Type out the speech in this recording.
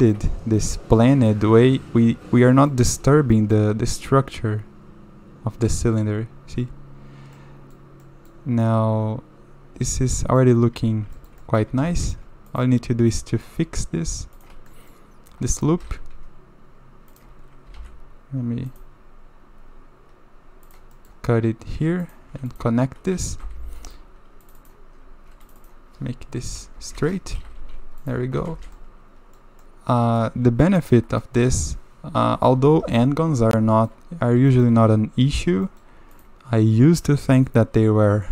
this planned way, we are not disturbing the structure of the cylinder. See? Now this is already looking quite nice. All I need to do is to fix this loop. Let me cut it here and connect this. Make this straight. There we go. The benefit of this, although endguns are usually not an issue, I used to think that they were